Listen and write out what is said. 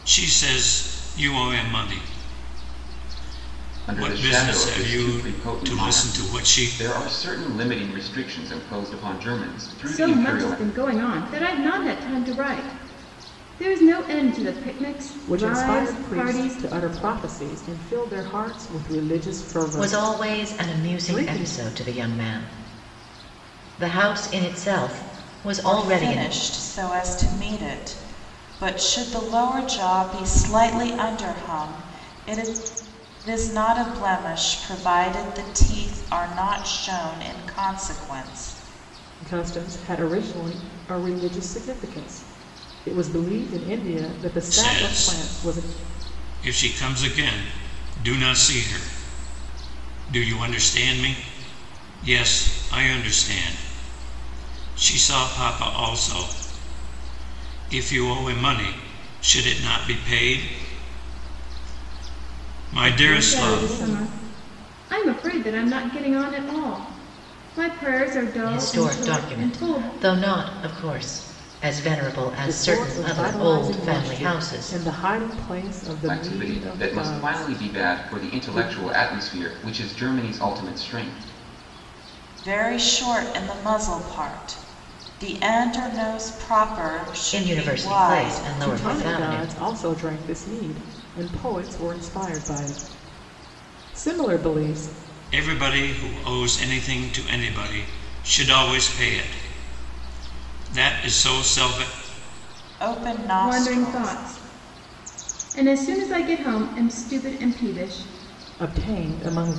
She says you owe him money. What business have you to listen to what she... There are certain limiting restrictions imposed upon Germans through the Imperial... So much has been going on that I've not had time to write. There is no end to the picnics, which inspired priests to utter prophecies and fill their hearts with religious fervor. Was always an amusing episode to the young man. The house in itself was already finished so as to meet it, but should the lower jaw be slightly underhung, it is not a blemish, provided the teeth are not shown in consequence. Customs had originally a religious significance. It was believed in India that the sap of plants was a... If she comes again, do not see her. Do you understand me? Yes, I understand. She saw Papa also. If you owe him money, should it not be paid? My dearest love. I'm afraid that I'm not getting on at all. My prayers are dull historic document, though not, of course, as venerable as certain other old family houses. In the hiding place of the activity that must finally be bad for the intellectual atmosphere, which is Germany's ultimate strength. Very short in the muzzle part. The end or nose proper should be University Place and Lower Fifth Avenue. Gods also drank this mead, and poets were inspired by it. Similar beliefs. Everybody who owes anything to anybody should always pay it. That is so open nostrils. Wandering thoughts. And as soon as I get home, am stupid and peevish. Obtained among